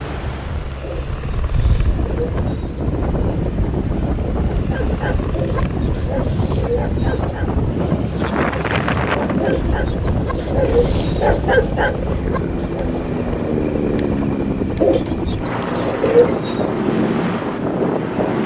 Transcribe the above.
(no speech)